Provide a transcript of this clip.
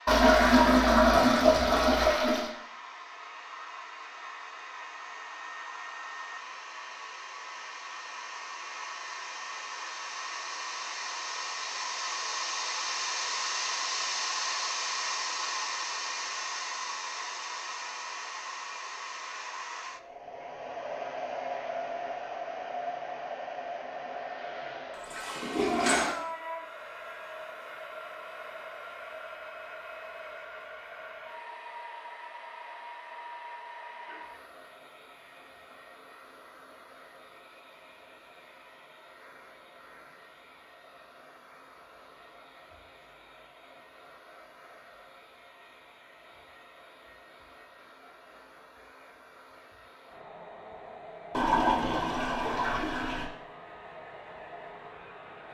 (no speech)